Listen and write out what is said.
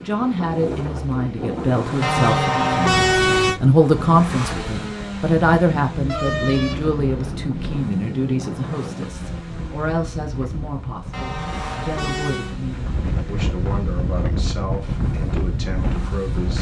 John had it in his mind to get Belle to himself and hold a conference with her, but it either happened that Lady Julia was too keen in her duties as a hostess, or else, as was more possible, Belle avoided the meeting. Wished to wander about himself and to attempt to probe his